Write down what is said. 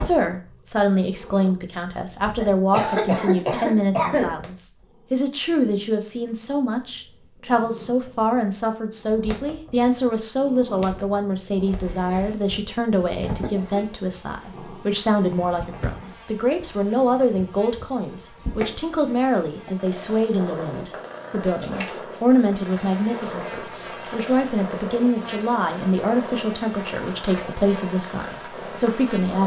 "Sir," suddenly exclaimed the Countess, after their walk had continued 10 minutes in silence, "is it true that you have seen so much, traveled so far, and suffered so deeply?" The answer was so little like the one Mercedes desired that she turned away to give vent to a sigh, which sounded more like a groan. The grapes were no other than gold coins, which tinkled merrily as they swayed in the wind. The building, ornamented with magnificent fruits, which ripen at the beginning of July in the artificial temperature which takes the place of the sun, so frequently